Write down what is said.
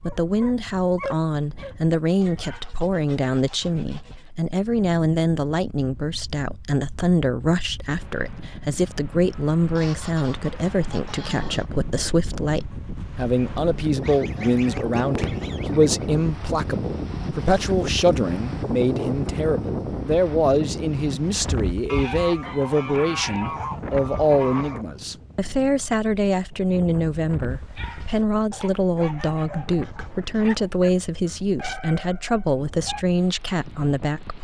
But the wind howled on, and the rain kept pouring down the chimney, and every now and then the lightning burst out, and the thunder rushed after it, as if the great lumbering sound could ever think to catch up with the swift light. Having unappeasable winds around him, he was implacable. Perpetual shuddering made him terrible. There was in his mystery a vague reverberation of all enigmas. A fair Saturday afternoon in November, Penrod's little old dog Duke returned to the ways of his youth and had trouble with a strange cat on the back